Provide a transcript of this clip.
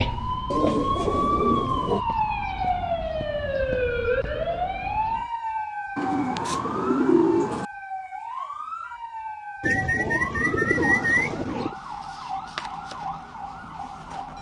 (no speech)